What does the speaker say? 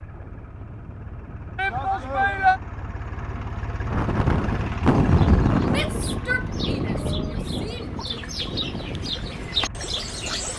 Spelen! Mr. Penis, you seem to...